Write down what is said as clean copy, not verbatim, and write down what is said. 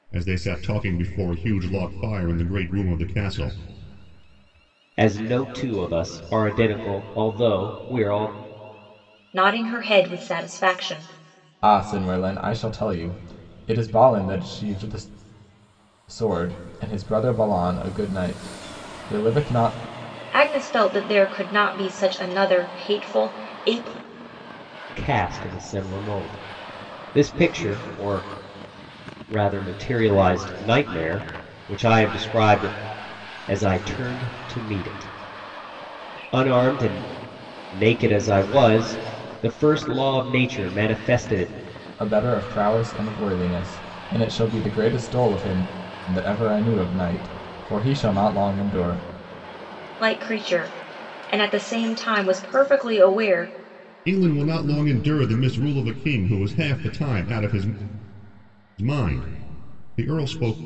as they sat talking before a huge log fire in the great room of the castle. As no two of us are identical, although we're all... Nodding her head with satisfaction. Ah, said Merlin, I shall tell you. It is Balin that sheathed the sword, and his brother Balan a good knight. There liveth not... Agnes felt that there could not be such another hateful, ape... cast of a similar mold. This picture, or rather materialized nightmare, which I have described as I turned to meet it. Unarmed and naked as I was, the first law of nature manifested a better of prowess and of worthiness, and it shall be the greatest dole of him that ever I knew of knight, for he shall not long endure. Light creature, and at the same time was perfectly aware England will not long endure the misrule of a king who was half the time out of his mind. The Earl spoke